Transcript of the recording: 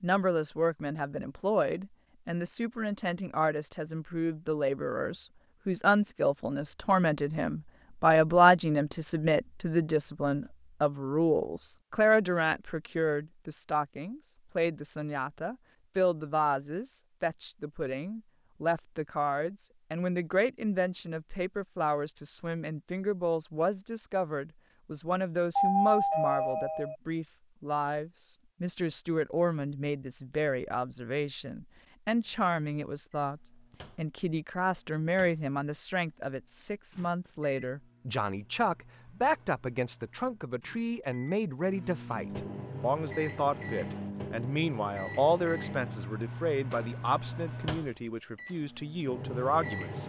Numberless workmen have been employed, and the superintending artist has improved the laborers, whose unskilfulness tormented him, by obliging them to submit to the discipline of rules. Clara Durrant procured the stockings, played the sonata, filled the vases, fetched the pudding, left the cards, and when the great invention of paper flowers to swim in finger bowls was discovered, was one of those who most marveled at their brief lives. Mr. Stuart Ormond made this very observation, and charming it was thought, and Kitty Craster married him on the strength of it 6 months later. Johnny Chuck backed up against the trunk of a tree and made ready to fight. Long as they thought fit, and meanwhile all their expenses were defrayed by the obstinate community which refused to yield to their arguments.